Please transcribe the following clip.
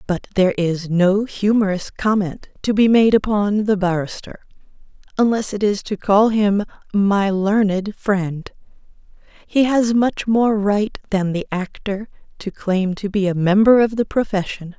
but there is no humorous comment to be made upon the barrister, unless it is to call him my learned friend. He has much more right than the actor to claim to be a member of the profession.